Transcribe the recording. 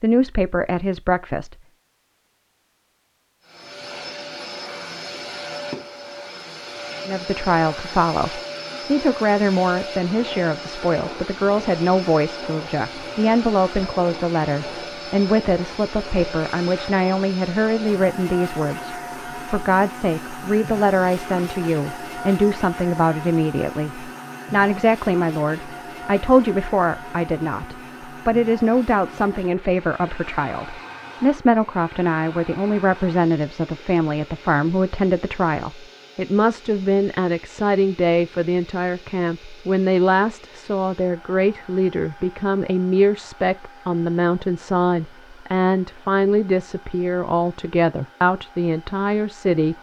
the newspaper at his breakfast. Of the trial to follow. He took rather more than his share of the spoils, but the girls had no voice to object. The envelope enclosed a letter, and with it a slip of paper on which Naomi had hurriedly written these words: "For God's sake, read the letter I send to you, and do something about it immediately." "Not exactly, my lord. I told you before I did not. But it is no doubt something in favor of her child." Miss Meadowcroft and I were the only representatives of the family at the farm who attended the trial. It must have been an exciting day for the entire camp when they last saw their great leader become a mere speck on the mountainside and finally disappear altogether. Out the entire city